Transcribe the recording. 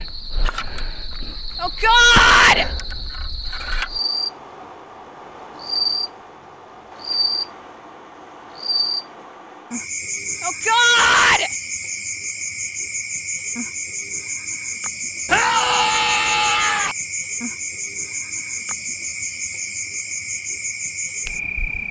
Oh, God! Oh, God!